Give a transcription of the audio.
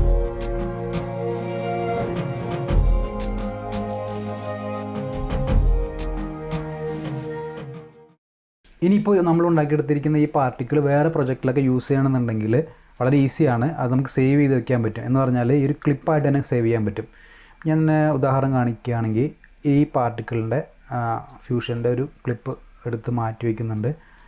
ഇനിയിപ്പോൾ നമ്മൾ ഉണ്ടാക്കിയെടുത്തിരിക്കുന്ന ഈ പാർട്ടിക്കിൾ വേറെ പ്രൊജക്റ്റിലൊക്കെ യൂസ് ചെയ്യണമെന്നുണ്ടെങ്കിൽ വളരെ ഈസിയാണ്. അത് നമുക്ക് സേവ് ചെയ്ത് വെക്കാൻ പറ്റും. എന്ന് പറഞ്ഞാൽ ഈ ഒരു ക്ലിപ്പായിട്ട് തന്നെ സേവ് ചെയ്യാൻ പറ്റും. ഞാൻ ഉദാഹരണം കാണിക്കുകയാണെങ്കിൽ ഈ പാർട്ടിക്കിളിൻ്റെ ഫ്യൂഷൻ്റെ ഒരു ക്ലിപ്പ് എടുത്ത് മാറ്റി വയ്ക്കുന്നുണ്ട്.